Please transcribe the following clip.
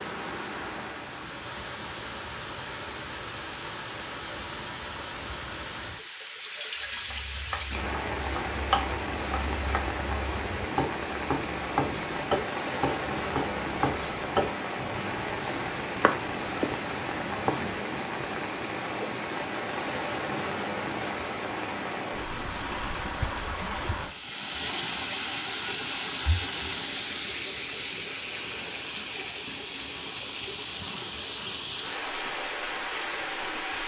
(no speech)